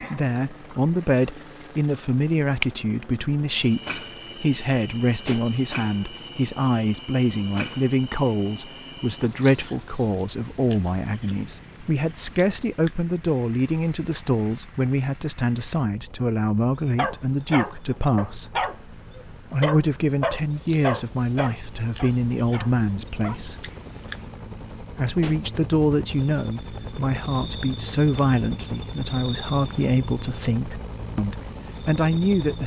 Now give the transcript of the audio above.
There, on the bed, in the familiar attitude between the sheets, his head resting on his hand, his eyes blazing like living coals, was the dreadful cause of all my agonies. We had scarcely opened the door leading into the stalls when we had to stand aside to allow Marguerite and the Duke to pass. I would have given 10 years of my life to have been in the old man's place. As we reached the door that you know, my heart beat so violently that I was hardly able to think, and I knew that the